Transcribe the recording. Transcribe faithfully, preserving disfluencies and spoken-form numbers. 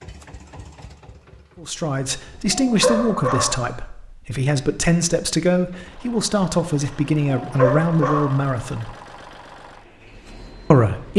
Strides distinguish the walk of this type. If he has but ten steps to go, he will start off as if beginning a, an around-the-world marathon. Horror.